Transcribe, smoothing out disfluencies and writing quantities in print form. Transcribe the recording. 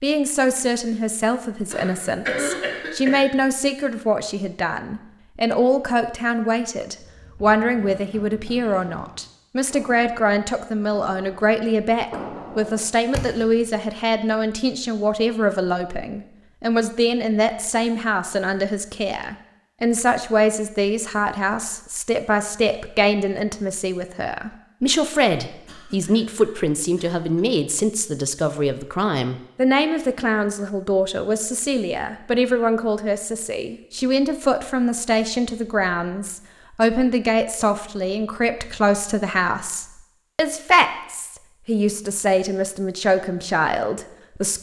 Being so certain herself of his innocence, she made no secret of what she had done, and all Coketown waited, wondering whether he would appear or not. Mr. Gradgrind took the mill owner greatly aback with the statement that Louisa had had no intention whatever of eloping, and was then in that same house and under his care. In such ways as these, Harthouse, step by step, gained an intimacy with her. Monsieur Fred, these neat footprints seem to have been made since the discovery of the crime. The name of the clown's little daughter was Cecilia, but everyone called her Sissy. She went afoot from the station to the grounds, opened the gate softly, and crept close to the house. "It's facts," he used to say to Mr. Machoakumchild, the